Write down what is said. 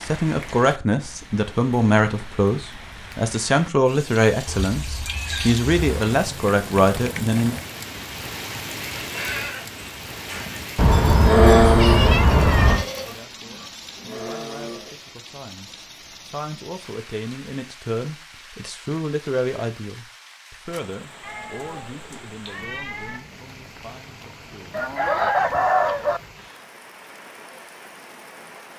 setting up correctness, that humble merit of prose, as the central literary excellence, he is really a less correct writer than in science also attaining in its turn its true literary ideal. Further, all deeply within the long run only finds of truth.